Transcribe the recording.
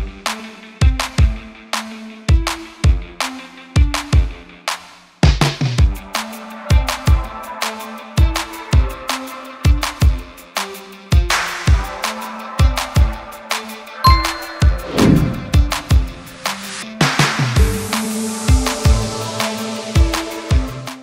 (no speech)